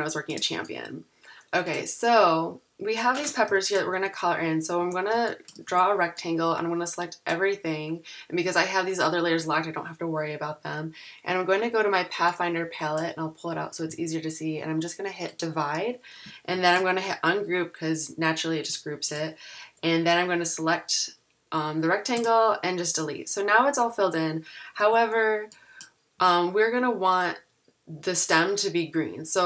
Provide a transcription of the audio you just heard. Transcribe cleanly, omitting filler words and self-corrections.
I was working at Champion. Okay, so we have these peppers here that we're going to color in. So I'm going to draw a rectangle and I'm going to select everything. And because I have these other layers locked, I don't have to worry about them. And I'm going to go to my Pathfinder palette and I'll pull it out so it's easier to see. And I'm just going to hit divide. And then I'm going to hit ungroup because naturally it just groups it. And then I'm going to select the rectangle and just delete. So now it's all filled in. However, we're going to want the stem to be green. So